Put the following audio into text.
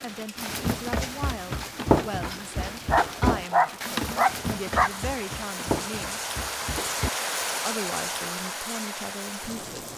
And then he was rather wild. Well, he said, I am not a king, and yet he was very charming to me. Otherwise they would have torn each other in pieces.